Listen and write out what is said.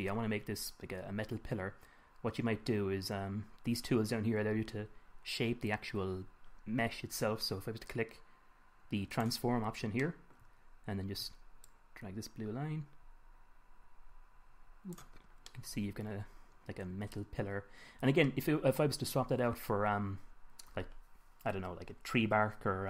I want to make this like a metal pillar. What you might do is these tools down here allow you to shape the actual mesh itself. So if I was to click the transform option here and then just drag this blue line, you can see you've got like a metal pillar. And again, if I was to swap that out for like, I don't know, like a tree bark or